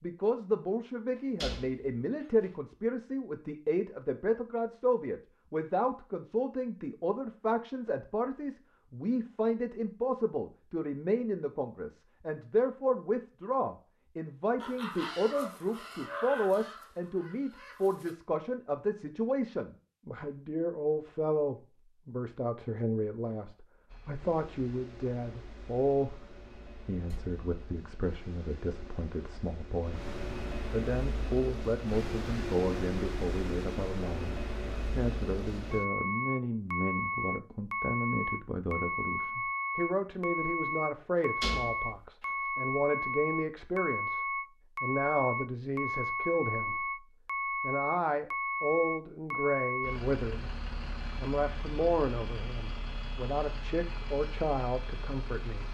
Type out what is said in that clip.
Because the Bolsheviki had made a military conspiracy with the aid of the Petrograd Soviet, without consulting the other factions and parties, we find it impossible to remain in the Congress, and therefore withdraw, inviting the other groups to follow us and to meet for discussion of the situation. My dear old fellow, burst out Sir Henry at last, I thought you were dead. Oh, he answered with the expression of a disappointed small boy. But then fools let most of them go again before we made up our minds. Naturally, there are many who are contaminated by the revolution. He wrote to me that he was not afraid of smallpox and wanted to gain the experience. And now the disease has killed him. And I, old and gray and withered, am left to mourn over him, without a chick or child to comfort me.